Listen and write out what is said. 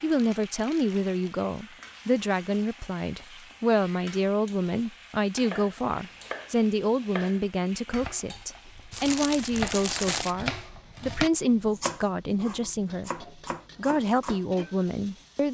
"You will never tell me whither you go." The Dragon replied, "Well, my dear old woman, I do go far." Then the old woman began to coax it. "And why do you go so far?" The prince invoked God in addressing her. "God help you, old woman.